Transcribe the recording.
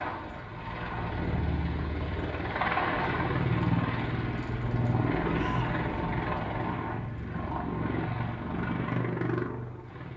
(no speech)